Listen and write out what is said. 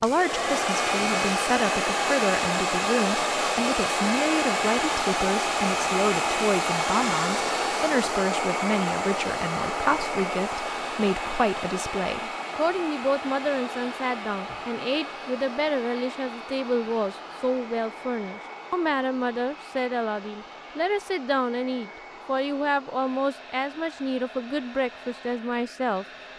A large Christmas tree had been set up at the further end of the room, and with its myriad of lighted tapers and its load of toys and bonbons, interspersed with many a richer and more costly gift, made quite a display. Accordingly, both mother and son sat down and ate with a better relish as the table was so well furnished. "No matter, mother," said Aladdin, "let us sit down and eat, for you have almost as much need of a good breakfast as myself,